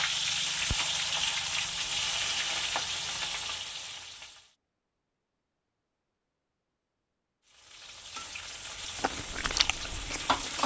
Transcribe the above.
(no speech)